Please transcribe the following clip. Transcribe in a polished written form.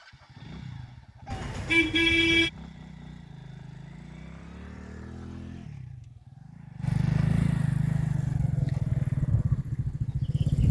(no speech)